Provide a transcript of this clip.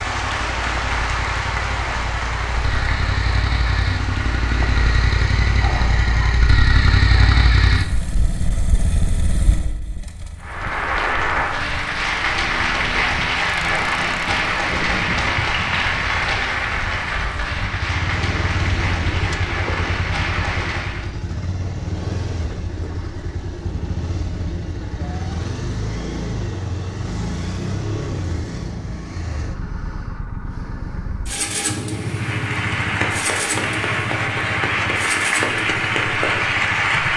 (no speech)